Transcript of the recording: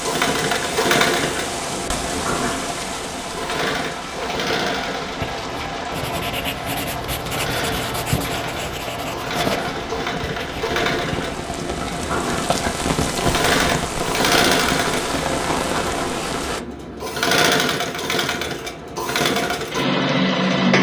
(no speech)